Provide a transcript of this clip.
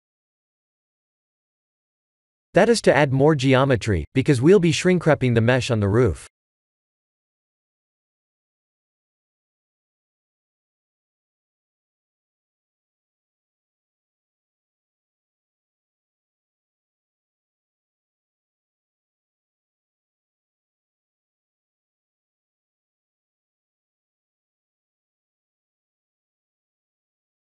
That is to add more geometry, because we'll be shrinkwrapping the mesh on the roof.